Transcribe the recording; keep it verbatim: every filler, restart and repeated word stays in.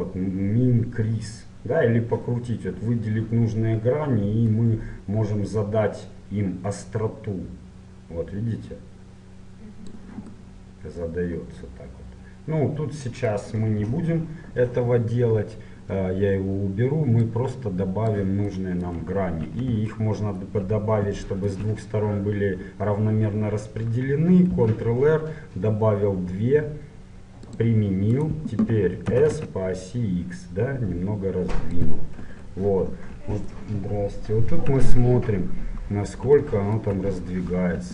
min-криз, да, или покрутить, вот выделить нужные грани, и мы можем задать им остроту. Вот видите, задается так вот. Ну, тут сейчас мы не будем этого делать, я его уберу, мы просто добавим нужные нам грани. И их можно добавить, чтобы с двух сторон были равномерно распределены. контрол-эр, добавил две, применил. Теперь S по оси X, да, немного раздвинул. Вот. Вот, здрасте. Вот тут мы смотрим, насколько оно там раздвигается.